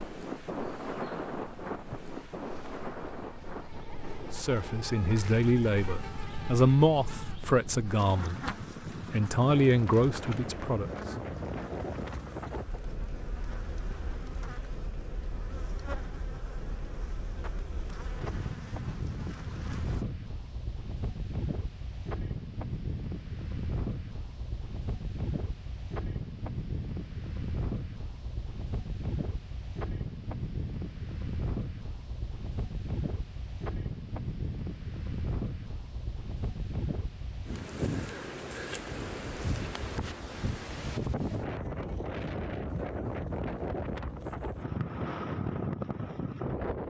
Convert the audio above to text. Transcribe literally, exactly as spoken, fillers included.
surface in his daily labor, as a moth frets a garment, entirely engrossed with its products.